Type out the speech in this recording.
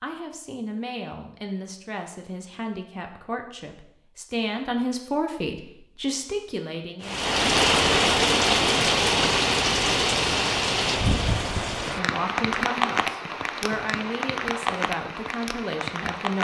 I have seen a male, in the stress of his handicapped courtship, stand on his forefeet, gesticulating and walk into my house, where I immediately set about the compilation of the